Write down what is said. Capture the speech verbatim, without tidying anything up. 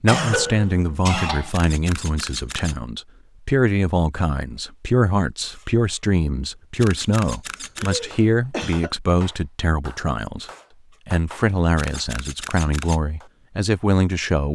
Notwithstanding the vaunted refining influences of towns, purity of all kinds, pure hearts, pure streams, pure snow, must here be exposed to terrible trials, and Fritillarius as its crowning glory, as if willing to show